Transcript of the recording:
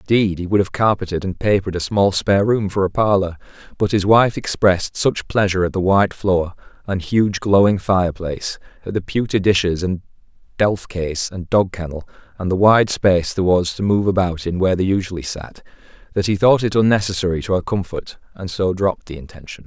He would have carpeted and papered a small spare room for a parlour, but his wife expressed such pleasure at the white floor and huge glowing fireplace, at the pewter dishes and delf case and dog kennel, and the wide space there was to move about in where they usually sat, that he thought it unnecessary to our comfort, and so dropped the intention.